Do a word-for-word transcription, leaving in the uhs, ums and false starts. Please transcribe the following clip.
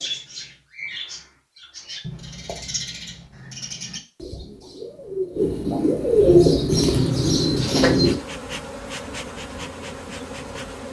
(no speech)